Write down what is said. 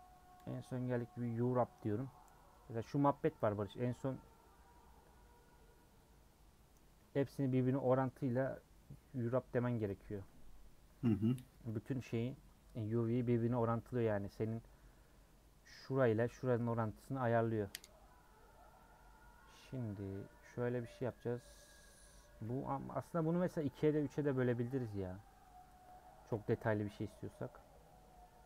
En son geldik bir Europe diyorum. Mesela şu muhabbet var Barış. En son hepsini birbirine orantıyla Europe demen gerekiyor. Bütün şeyi UV'yi birbirine orantılıyor yani. Senin şurayla şuranın orantısını ayarlıyor. Şimdi şöyle bir şey yapacağız. Bu aslında bunu mesela 2'ye de 3'e de bölebiliriz ya. Çok detaylı bir şey istiyorsak.